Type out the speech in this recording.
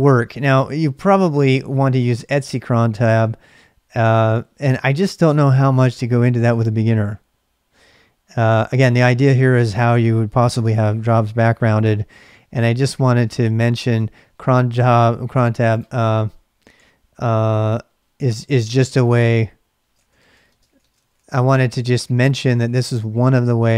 work. Now, you probably want to use Etsy cron tab, and I just don't know how much to go into that with a beginner. Again, the idea here is how you would possibly have jobs backgrounded, and I just wanted to mention cron tab is just a way. I wanted to just mention that this is one of the ways